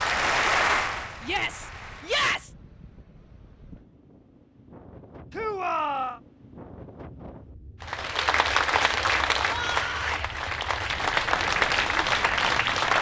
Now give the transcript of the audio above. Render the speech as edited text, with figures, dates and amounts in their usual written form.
Yes! Yes! Tua!